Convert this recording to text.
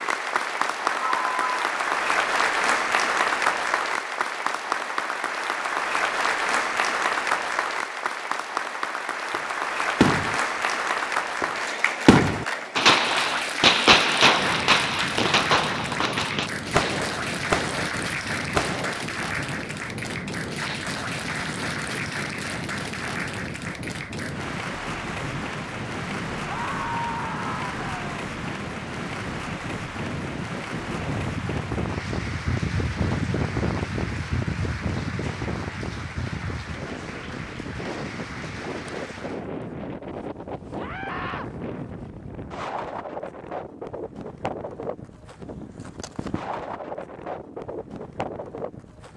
(no speech)